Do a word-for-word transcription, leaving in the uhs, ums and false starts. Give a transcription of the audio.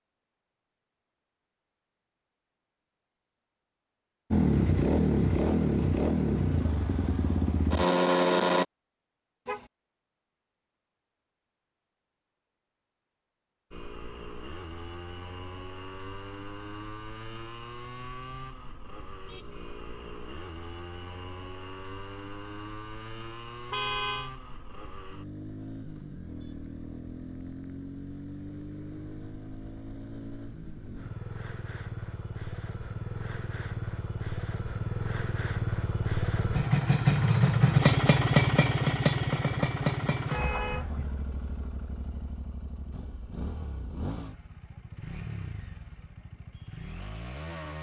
(no speech)